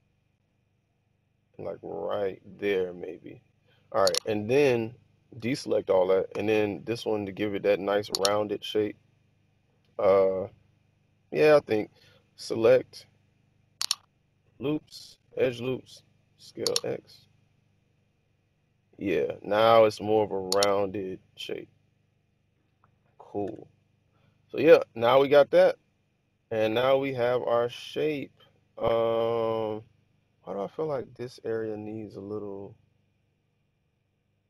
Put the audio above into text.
like right there maybe. All right, and then deselect all that, and then this one to give it that nice rounded shape. Yeah, I think select loops, edge loops, scale X. Yeah, now it's more of a rounded shape. Cool. So yeah, now we got that, and now we have our shape. Why do I feel like this area needs a little